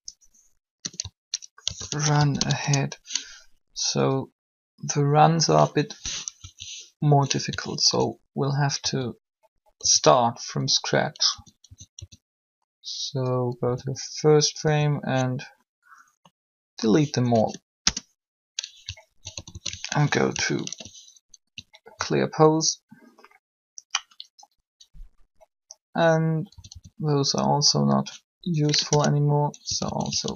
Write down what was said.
run ahead. So the runs are a bit more difficult, so we'll have to start from scratch. So go to the first frame and delete them all. And go to clear pose. And those are also not useful anymore, so also